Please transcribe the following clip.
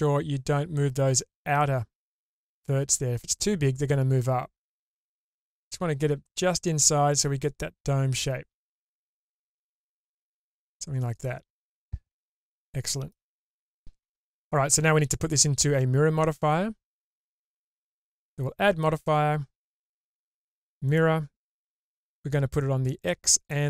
sure you don't move those outer verts there. If it's too big, they're going to move up. Just want to get it just inside so we get that dome shape. Something like that. Excellent. All right, so now we need to put this into a mirror modifier. So we'll add modifier, mirror. We're going to put it on the X and